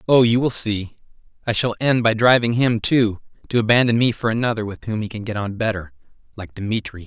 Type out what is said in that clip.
Oh, you will see. I shall end by driving him, too, to abandon me for another with whom he can get on better, like Dmitri.